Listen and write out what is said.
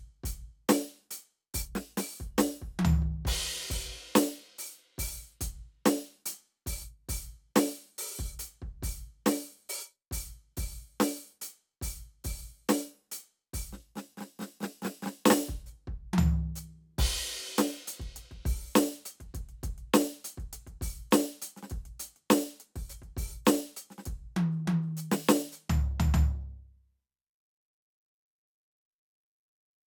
(no speech)